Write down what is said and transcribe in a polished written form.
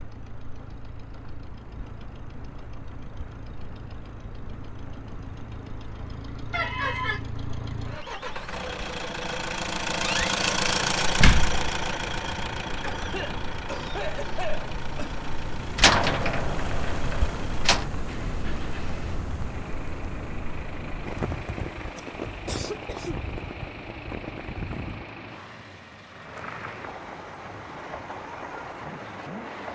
(no speech)